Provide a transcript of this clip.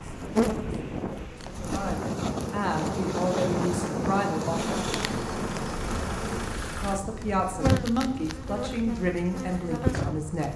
And we can already use the bridle button across the piazza with the monkey clutching, grinning, and blinking on his neck.